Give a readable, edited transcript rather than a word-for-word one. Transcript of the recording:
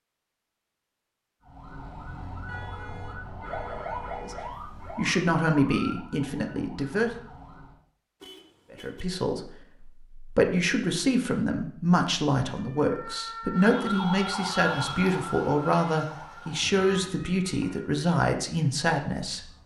You should not only be infinitely diverted, better epistles, but you should receive from them much light on the works. But note that he makes his sadness beautiful, or rather, he shows the beauty that resides in sadness.